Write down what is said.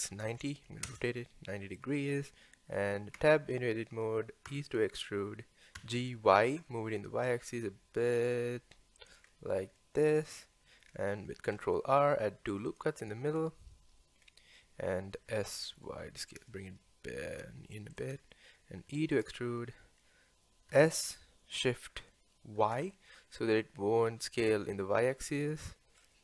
it's 90. I'm going to rotate it 90 degrees, and tab in edit mode, ease to extrude, GY, move it in the y-axis a bit like this, and with Control R add 2 loop cuts in the middle, and SY to scale, bring it in a bit, and E to extrude, S shift Y so that it won't scale in the y-axis,